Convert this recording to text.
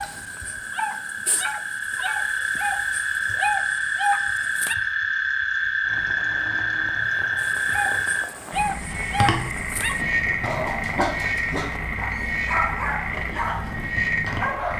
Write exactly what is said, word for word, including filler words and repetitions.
(no speech)